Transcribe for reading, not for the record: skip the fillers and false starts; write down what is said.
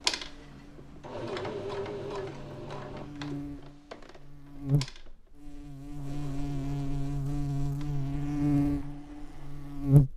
(no speech)